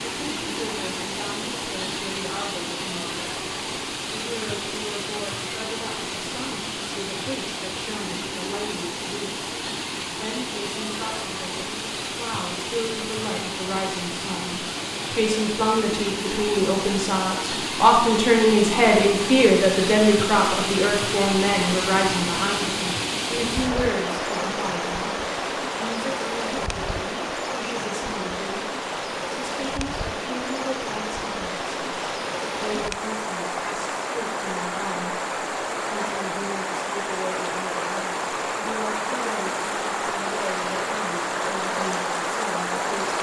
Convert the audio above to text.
Jason flung the tooth between the open sods, often turning his head in fear that the deadly crop of the earth-born men were rising behind him. In a few words, to the point.